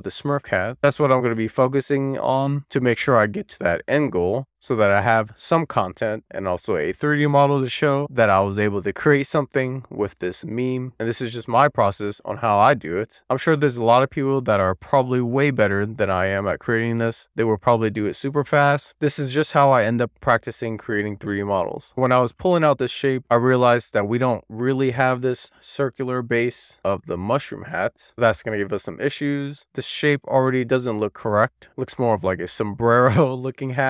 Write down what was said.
the Smurf cat. That's what I'm going to be focusing on to make sure I get to that end goal, so that I have some content and also a 3D model to show that I was able to create something with this meme. And this is just my process on how I do it. I'm sure there's a lot of people that are probably way better than I am at creating this. They will probably do it super fast. This is just how I end up practicing creating 3D models. When I was pulling out this shape, I realized that we don't really have this circular base of the mushroom hat. That's going to give us some issues. This shape already doesn't look correct. Looks more of like a sombrero looking hat.